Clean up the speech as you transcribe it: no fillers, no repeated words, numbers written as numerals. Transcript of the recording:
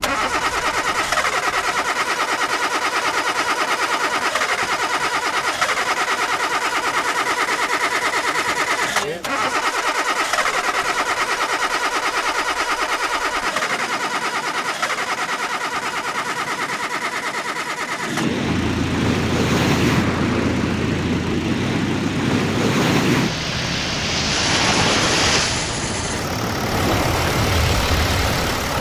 (no speech)